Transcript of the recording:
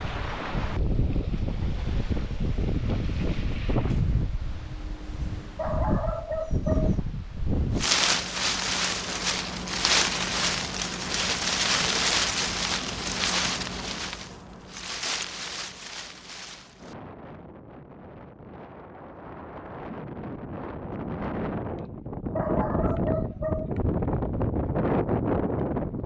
(no speech)